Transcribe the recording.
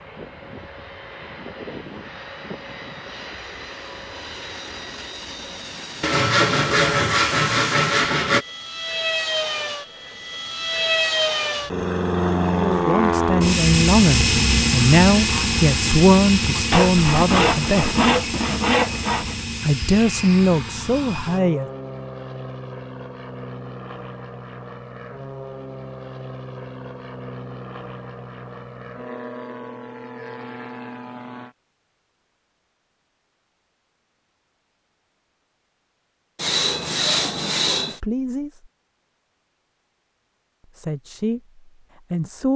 Long standing longer, and now he had sworn to stone Mother to death. I daresn't look so high. Pleases, said she, and soon